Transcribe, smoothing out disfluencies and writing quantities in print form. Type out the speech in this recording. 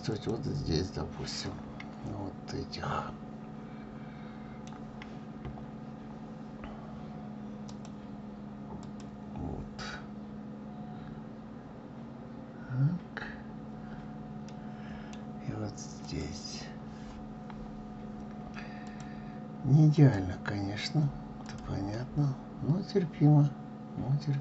Вот здесь, допустим, вот этих. Вот. Так. И вот здесь. Не идеально, конечно, это понятно, но терпимо.